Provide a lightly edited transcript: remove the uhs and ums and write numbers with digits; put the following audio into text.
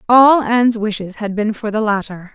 All Anne's wishes had been for the latter.